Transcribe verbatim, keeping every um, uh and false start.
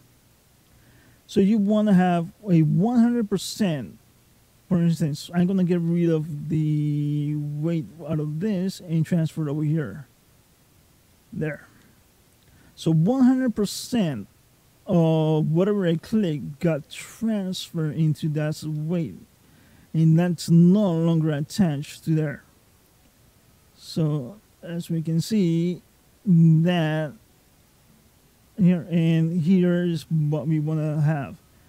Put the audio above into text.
So you want to have a one hundred percent. For instance, I'm going to get rid of the weight out of this and transfer it over here. There. So one hundred percent of whatever I click got transferred into that weight. And that's no longer attached to there. So as we can see that here, and here is what we want to have.